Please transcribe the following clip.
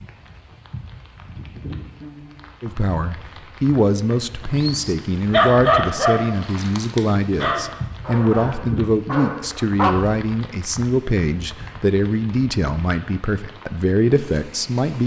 Power. He was most painstaking in regard to the studying of his musical ideas, and would often devote weeks to rewriting a single page that every detail might be perfect, that varied effects might be